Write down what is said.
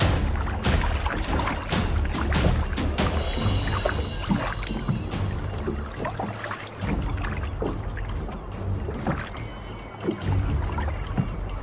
(no speech)